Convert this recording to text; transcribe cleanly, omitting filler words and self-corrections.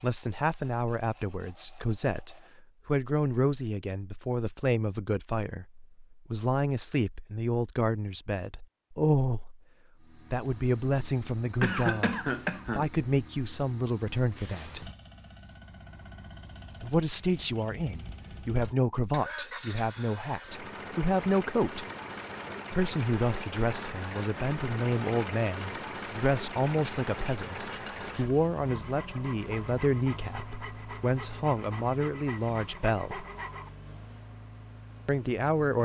Less than half an hour afterwards, Cosette, who had grown rosy again before the flame of a good fire, was lying asleep in the old gardener's bed. "Oh, that would be a blessing from the good God, if I could make you some little return for that. And what a state you are in! You have no cravat, you have no hat, you have no coat." The person who thus addressed him was a bent and lame old man, dressed almost like a peasant, who wore on his left knee a leather kneecap, whence hung a moderately large bell. During the hour or